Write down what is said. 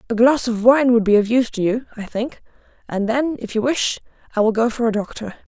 A glass of wine would be of use to you, I think, and then, if you wish, I will go for a doctor.